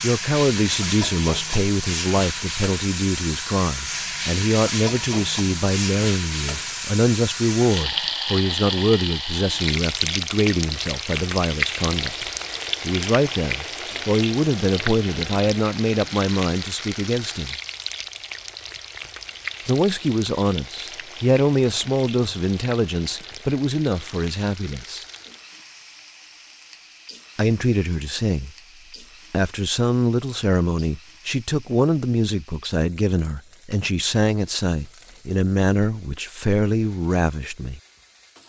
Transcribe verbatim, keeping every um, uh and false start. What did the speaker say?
Your cowardly seducer must pay with his life the penalty due to his crime, and he ought never to receive by marrying you an unjust reward, for he is not worthy of possessing you after degrading himself by the vilest conduct. He was right then, for he would have been appointed if I had not made up my mind to speak against him. Zawoyski was honest. He had only a small dose of intelligence, but it was enough for his happiness. I entreated her to sing. After some little ceremony, she took one of the music books I had given her, and she sang at sight, in a manner which fairly ravished me.